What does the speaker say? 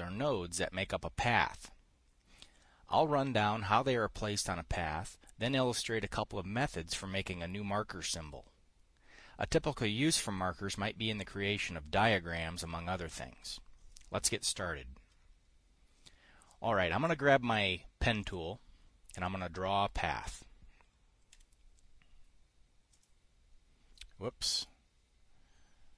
are nodes that make up a path. I'll run down how they are placed on a path, then illustrate a couple of methods for making a new marker symbol. A typical use for markers might be in the creation of diagrams, among other things. Let's get started. Alright, I'm going to grab my pen tool and I'm going to draw a path. Whoops.